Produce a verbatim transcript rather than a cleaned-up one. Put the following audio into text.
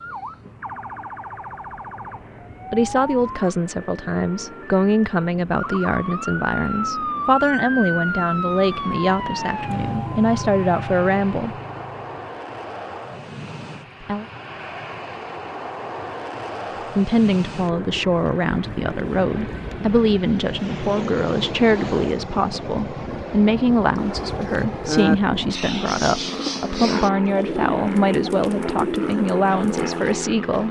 But he saw the old cousin several times, going and coming about the yard and its environs. Father and Emily went down to the lake in the yacht this afternoon, and I started out for a ramble. Intending to follow the shore around to the other road. I believe in judging the poor girl as charitably as possible, and making allowances for her, seeing how she's been brought up. A plump barnyard fowl might as well have talked of making allowances for a seagull.